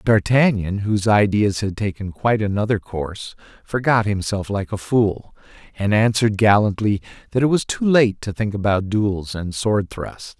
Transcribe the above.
D'Artagnan, whose ideas had taken quite another course, forgot himself like a fool, and answered gallantly that it was too late to think about duels and sword thrusts.